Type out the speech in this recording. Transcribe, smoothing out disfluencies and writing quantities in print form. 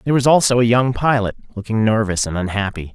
There was also a young pilot, looking nervous and unhappy.